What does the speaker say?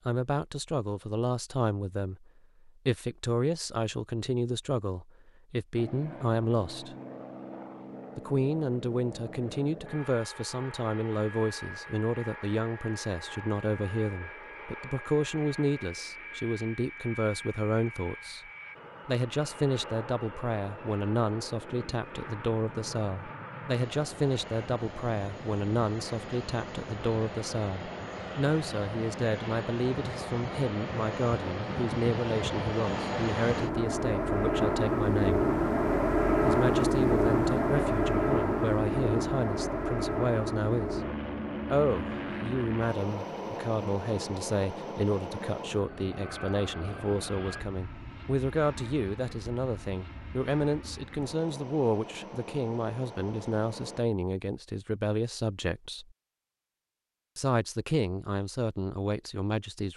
I'm about to struggle for the last time with them. If victorious, I shall continue the struggle. If beaten, I am lost." The Queen and De Winter continued to converse for some time in low voices, in order that the young princess should not overhear them. But the precaution was needless. She was in deep converse with her own thoughts. They had just finished their double prayer when a nun softly tapped at the door of the cell. "No, sir, he is dead, and I believe it is from him, my guardian, whose near relation he was, and inherited the estate from which I take my name. His Majesty will then take refuge in Holland, where I hear His Highness the Prince of Wales now is." "Oh, you, madam," the Cardinal hastened to say, in order to cut short the explanation he foresaw was coming. "With regard to you, that is another thing. Your Eminence, it concerns the war which the King, my husband, is now sustaining against his rebellious subjects. Besides, the King, I am certain, awaits your Majesty's